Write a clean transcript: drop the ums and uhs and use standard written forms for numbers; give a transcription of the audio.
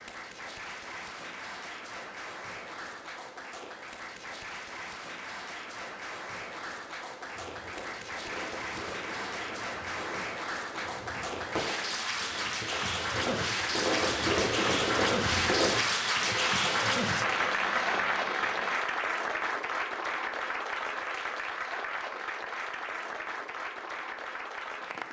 (no speech)